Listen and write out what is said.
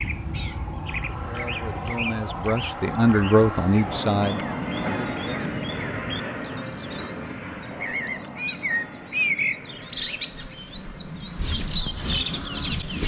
Gomez brushed the undergrowth on each side.